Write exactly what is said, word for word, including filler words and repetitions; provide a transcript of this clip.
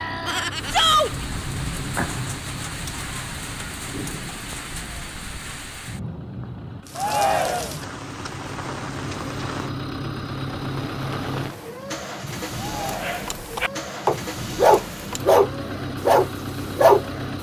Don't!